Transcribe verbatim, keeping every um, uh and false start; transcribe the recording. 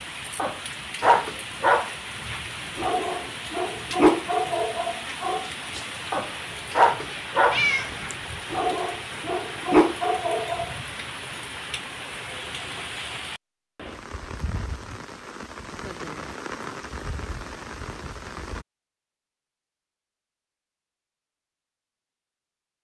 (no speech)